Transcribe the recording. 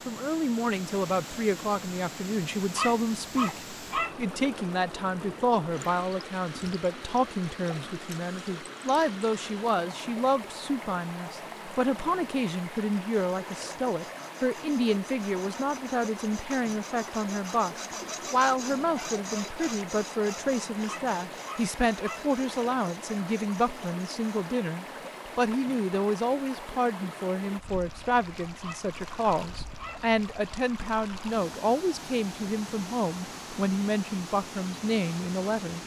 From early morning till about 3 o'clock in the afternoon, she would seldom speak. It had taken that time to thaw her, by all accounts, into but talking terms with humanity. Lithe though she was, she loved supineness, but upon occasion could endure like a stoic. Her Indian figure was not without its impairing effect on her bust, while her mouth would have been pretty but for a trace of moustache. He spent a quarter's allowance in giving Buckram a single dinner, but he knew there was always pardon for him for extravagance in such a cause, and a 10-pound note always came to him from home when he mentioned Buckram's name in a letter.